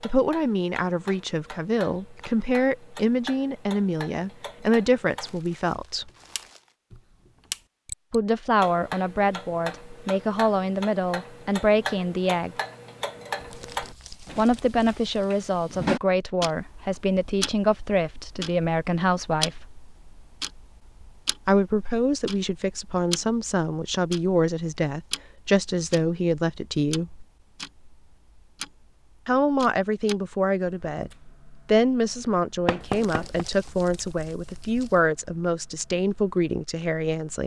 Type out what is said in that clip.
To put what I mean out of reach of Cavil, compare Imogen and Amelia, and the difference will be felt. Put the flour on a breadboard, make a hollow in the middle, and break in the egg. One of the beneficial results of the Great War has been the teaching of thrift to the American housewife. I would propose that we should fix upon some sum which shall be yours at his death, just as though he had left it to you. Tell Mamma everything before I go to bed. Then Mrs. Mountjoy came up and took Florence away with a few words of most disdainful greeting to Harry Annesley.